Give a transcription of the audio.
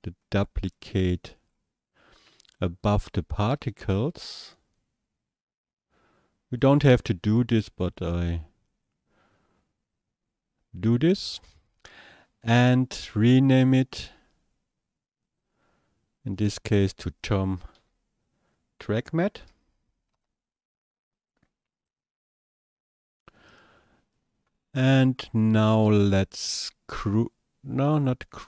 the duplicate above the particles. We don't have to do this, but I do this and rename it, in this case to Tom TrackMat. And now let's